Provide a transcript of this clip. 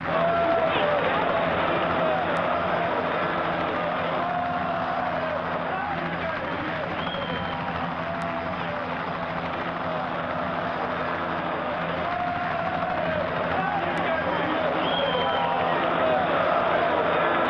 (no speech)